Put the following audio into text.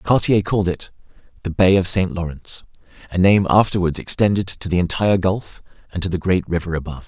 Cartier called it the Bay of St. Lawrence, a name afterwards extended to the entire Gulf and to the great river above.